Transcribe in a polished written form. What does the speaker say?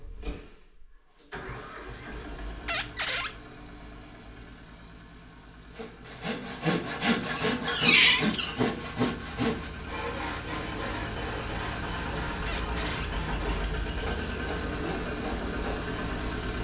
(no speech)